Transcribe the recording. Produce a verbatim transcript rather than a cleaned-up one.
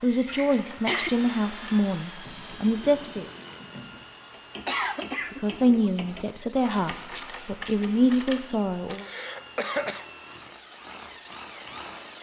It was a joy snatched in the house of mourning, and the zest of it, because they knew in the depths of their hearts what irremediable sorrow was.